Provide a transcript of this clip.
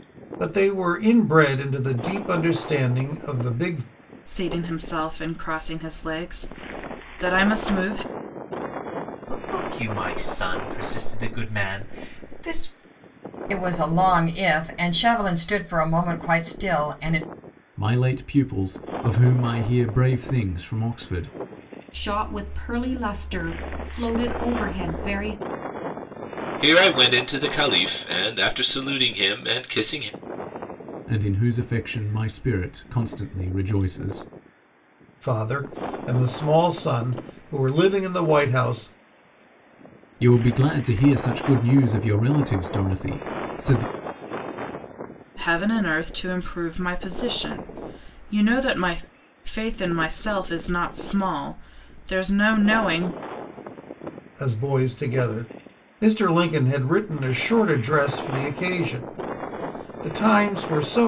but they were inbred into the deep understanding of the big... Seating himself and crossing his legs. That I must move? Look you, my son, persisted the good man. This... It was a long if, and Chauvelin stood for a moment quite still, and it... My late pupils, of whom I hear brave things from Oxford. Shot with pearly lustre, floated overhead very... Here I went into the Caliph, and after saluting him and kissing him... And in whose affection my spirit constantly rejoices. Father, and the small son, who were living in the White House... You will be glad to hear such good news of your relatives, Dorothy, said the... Heaven and earth to improve my position. You know that my faith in myself is not small. There's no knowing... As boys together, Mr. Lincoln had written a short address for the occasion. The times were so